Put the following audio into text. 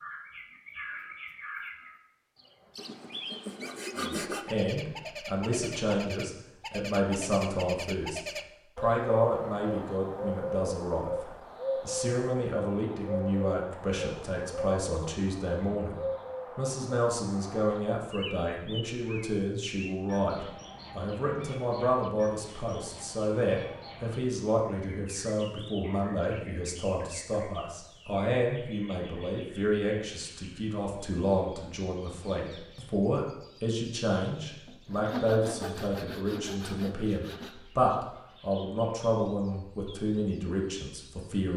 And this changes at maybe sometime first. Pray God, it may be good when it does arrive. The ceremony of electing the new Archbishop takes place on Tuesday morning. Mrs. Nelson is going out for a day. When she returns, she will write, "I have written to my brother by this post, so that, if he is likely to have sailed before Monday, he has time to stop us. I am, you may believe, very anxious to get off to Long to join the fleet. For, as you change, make Davison take a direction to Nepean. But I will not trouble him with too many directions, for fear